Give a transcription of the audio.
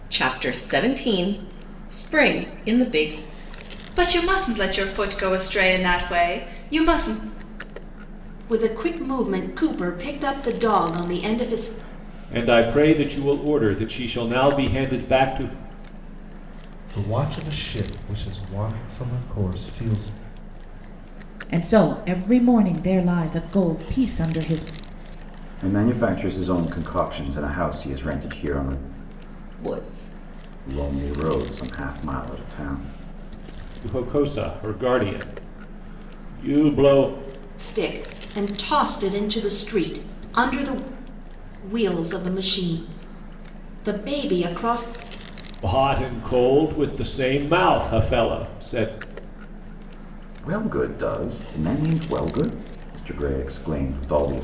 Chapter 17, Spring in the Big... But you mustn't let your foot go astray in that way. You mustn't... With a quick movement, Cooper picked up the dog on the end of his... And I pray that you will order that she shall now be handed back to... The watch of a ship which has wandered from her course feels... And so, every morning there lies a gold piece under his... And manufactures his own concoctions in a house he has rented here on the... woods. Lonely road some half-mile out of town. To Hokosa, her guardian. You blow... stick, and tossed it into the street, under the wheels of the machine. The baby across... Hot and cold with the same mouth, a fellow said... Wellgood does. The man named Wellgood? Mr. Gray exclaimed with all the...